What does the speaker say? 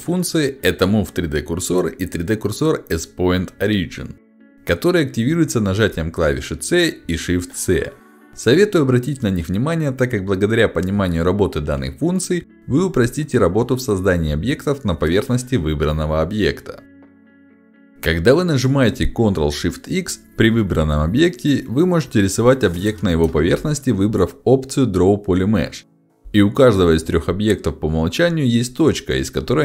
функции – это Move 3D Cursor и 3D Cursor as Point Origin, который активируется нажатием клавиши C и Shift-C. Советую обратить на них внимание, так как благодаря пониманию работы данных функций, вы упростите работу в создании объектов на поверхности выбранного объекта. Когда вы нажимаете Ctrl-Shift-X при выбранном объекте, вы можете рисовать объект на его поверхности, выбрав опцию Draw Polymesh. И у каждого из трех объектов по умолчанию есть точка, из которой